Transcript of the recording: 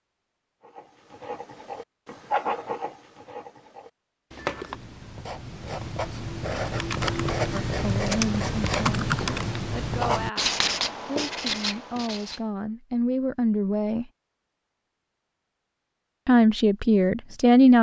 Fortunately, all was gone, and we were under weigh. Time she appeared, standing